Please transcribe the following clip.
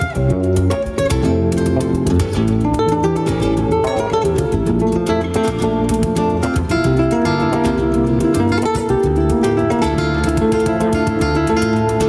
(no speech)